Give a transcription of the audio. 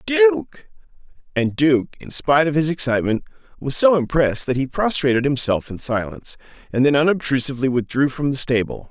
Duke!" And Duke, in spite of his excitement, was so impressed that he prostrated himself in silence, and then unobtrusively withdrew from the stable,